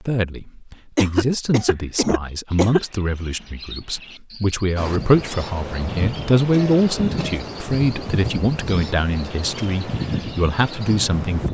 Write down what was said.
Thirdly, the existence of these spies amongst the revolutionary groups, which we are reproached for harbouring here, does away with all certitude. Afraid that if you want to go down into history, you will have to do something